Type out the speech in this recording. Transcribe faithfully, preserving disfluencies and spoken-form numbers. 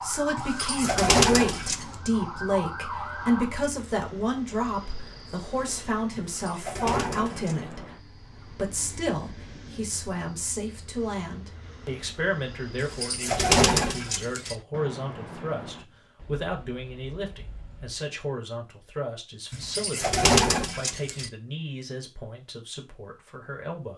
So it became a great, deep lake, and because of that one drop, the horse found himself far out in it. But still, he swam safe to land. The experimenter therefore needs to exert a horizontal thrust without doing any lifting, as such horizontal thrust is facilitated by taking the knees as points of support for her elbows.